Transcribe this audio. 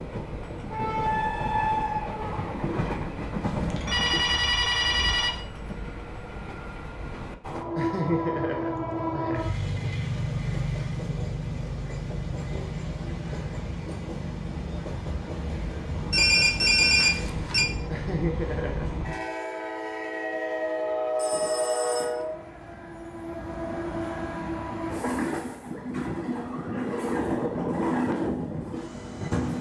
(no speech)